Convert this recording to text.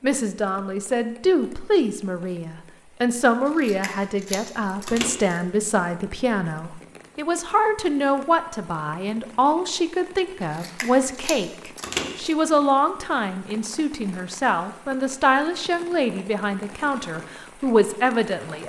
Mrs. Donnelly said, "Do please, Maria." And so Maria had to get up and stand beside the piano. It was hard to know what to buy, and all she could think of was cake. She was a long time in suiting herself, and the stylish young lady behind the counter, who was evidently